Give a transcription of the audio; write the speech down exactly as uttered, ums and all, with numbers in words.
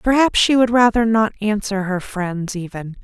Perhaps she would rather not answer her friends even.